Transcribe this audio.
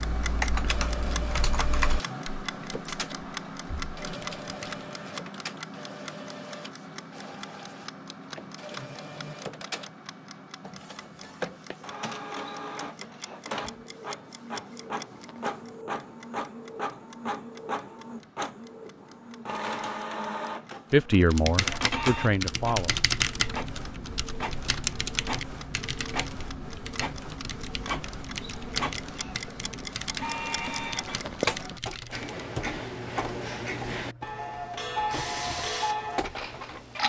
$50 or more, we're trained to follow.